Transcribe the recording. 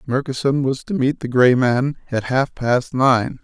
Murchison was to meet the gray man at 9:30.